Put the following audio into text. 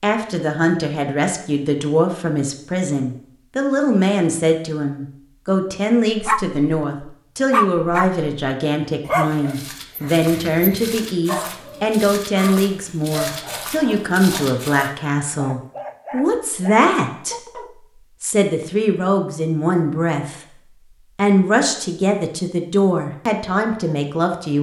After the hunter had rescued the dwarf from his prison, the little man said to him, "Go 10 leagues to the north, till you arrive at a gigantic pine. Then turn to the east and go 10 leagues more, till you come to a black castle." "What's that?" said the 3 rogues in one breath, and rushed together to the door. "Had time to make love to you